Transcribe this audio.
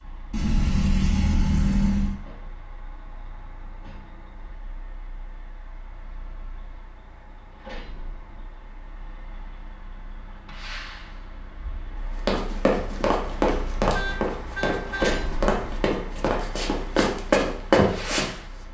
(no speech)